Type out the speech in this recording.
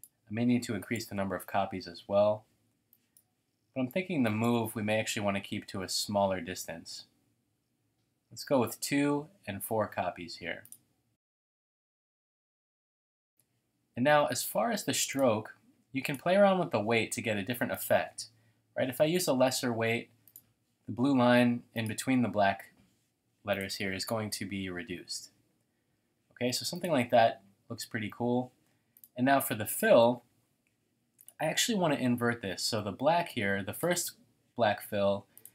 I may need to increase the number of copies as well. But I'm thinking the move we may actually want to keep to a smaller distance. Let's go with 2 and 4 copies here. And now, as far as the stroke, you can play around with the weight to get a different effect. Right? If I use a lesser weight, the blue line in between the black letters here is going to be reduced. Okay, so something like that looks pretty cool. And now for the fill, I actually want to invert this. So the black here, the first black fill,